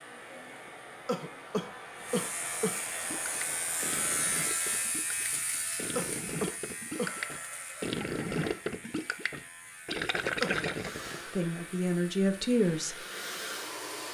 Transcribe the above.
They have the energy of tears.